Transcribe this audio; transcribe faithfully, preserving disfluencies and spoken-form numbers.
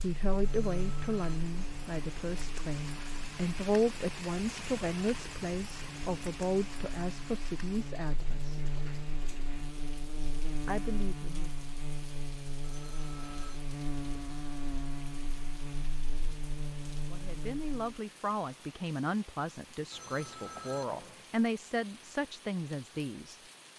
He hurried away to London by the first train, and drove at once to Randall's place of abode to ask for Sydney's address. I believe in you. What had been a lovely frolic became an unpleasant, disgraceful quarrel, and they said such things as these.